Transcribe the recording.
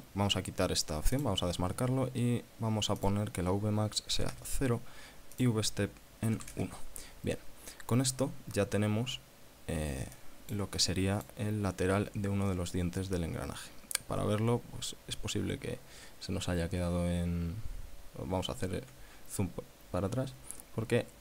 Vamos a quitar esta opción, vamos a desmarcarlo y vamos a poner que la Vmax sea 0 y Vstep en 1. Bien, con esto ya tenemos lo que sería el lateral de uno de los dientes del engranaje. Para verlo, pues es posible que se nos haya quedado en... Vamos a hacer zoom para atrás, porque